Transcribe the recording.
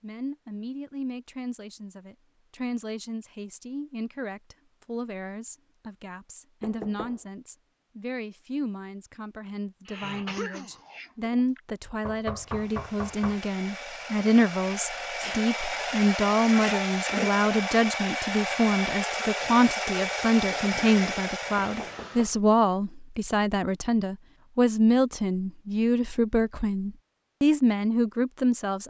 Men immediately make translations of it, translations hasty, incorrect, full of errors, of gaps, and of nonsense. Very few minds comprehend the divine language. Then the twilight obscurity closed in again. At intervals, deep and dull mutterings allowed a judgment to be formed as to the quantity of thunder contained by the cloud. This wall, beside that rotunda, was Milton viewed through Berquin. These men who grouped themselves